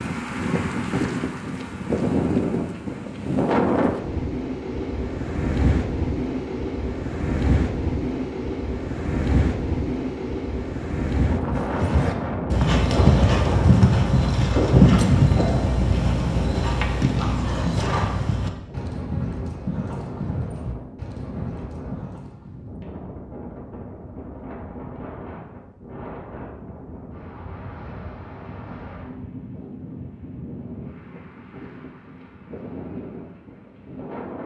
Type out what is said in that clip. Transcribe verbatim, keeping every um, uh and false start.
(no speech)